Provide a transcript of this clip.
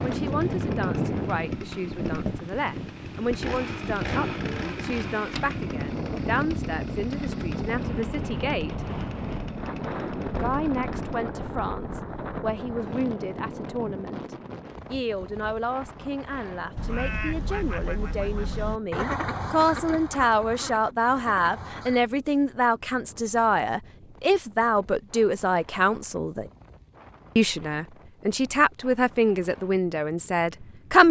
When she wanted to dance to the right, the shoes would dance to the left, and when she wanted to dance upwards, the shoes danced back again, down the steps, into the street, and out of the city gate. Guy next went to France, where he was wounded at a tournament. Yield, and I will ask King Anlaf to make thee a general in the Danish army. Castle and tower shalt thou have, and everything that thou canst desire, if thou but do as I counsel thee. And she tapped with her fingers at the window and said, "Come